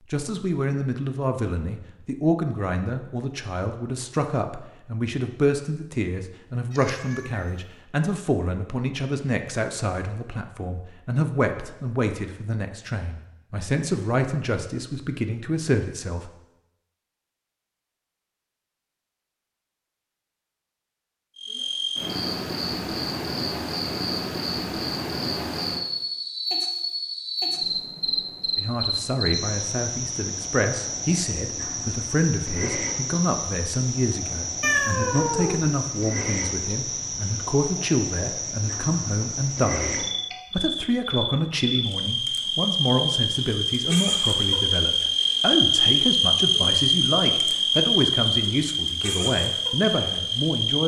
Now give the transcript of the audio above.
Just as we were in the middle of our villainy, the organ grinder or the child would have struck up, and we should have burst into tears and have rushed from the carriage, and have fallen upon each other's necks outside on the platform, and have wept and waited for the next train. My sense of right and justice was beginning to assert itself. The heart of Surrey by a Southeastern Express, he said that a friend of his had gone up there some years ago, and had not taken enough warm things with him, and had caught a chill there, and had come home and died. But at 3 o'clock on a chilly morning, one's moral sensibilities are not properly developed. Oh, take as much advice as you like. That always comes in useful to give away. Never had more enjoyable